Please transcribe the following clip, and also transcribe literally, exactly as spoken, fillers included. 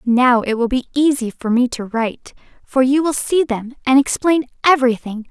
Now it will be easy for me to write, for you will see them and explain everything